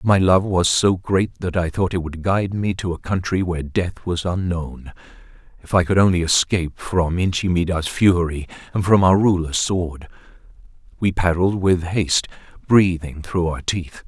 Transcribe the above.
My love was so great that I thought it would guide me to a country where death was unknown. If I could only escape from Inchimida's fury and from our ruler's sword. We paddled with haste, breathing through our teeth.